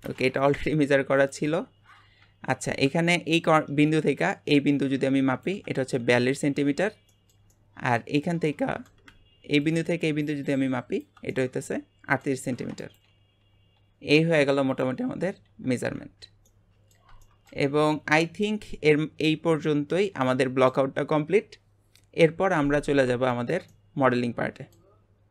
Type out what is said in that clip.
ওকে, এটা already measure করা ছিল। আচ্ছা, এখানে এই বিন্দু থেকে এই বিন্দু যদি আমি মাপি, এটা হচ্ছে 42 সেন্টিমিটার। আর এইখান থেকে এই বিন্দু থেকে এই বিন্দু যদি আমি মাপি, এটা হইতেছে 38 সেন্টিমিটার। এই হয়ে গেল মোটামুটি আমাদের মেজারমেন্ট। এবং আই থিঙ্ক এই পর্যন্তই আমাদের ব্লক আউটটা কমপ্লিট। এরপর আমরা চলে যাব আমাদের মডেলিং পার্টে।